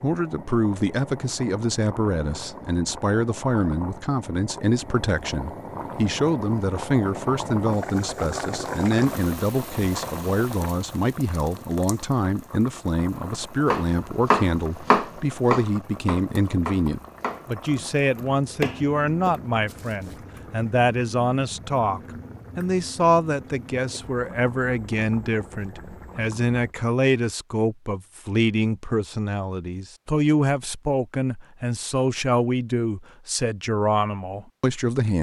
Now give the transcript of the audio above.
In order to prove the efficacy of this apparatus and inspire the firemen with confidence in its protection, he showed them that a finger first enveloped in asbestos and then in a double case of wire gauze might be held a long time in the flame of a spirit lamp or candle before the heat became inconvenient. But you say at once that you are not my friend, and that is honest talk. And they saw that the guests were ever again different, as in a kaleidoscope of fleeting personalities. So you have spoken, and so shall we do, said Geronimo. Moisture of the hand